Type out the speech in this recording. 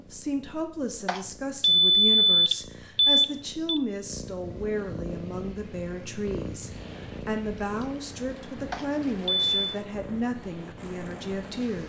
seemed hopeless and disgusted with the universe as the chill mist stole warily among the bare trees, and the boughs dripped with a clammy moisture that had nothing of the energy of tears.